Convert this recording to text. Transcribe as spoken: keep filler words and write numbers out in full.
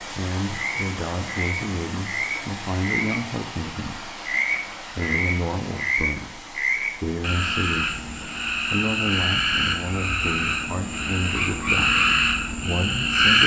and your dog hears the reading, you'll find that you're on coaching with them. They need a normal burn, clear and soothing. A normal laugh and a normal breathe aren't aimed at your back. One simple